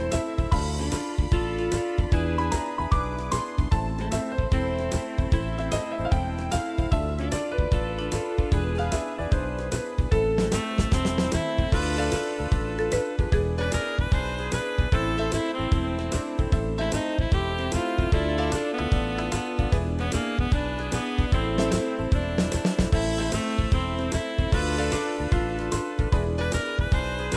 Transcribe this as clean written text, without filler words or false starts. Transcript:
(no speech)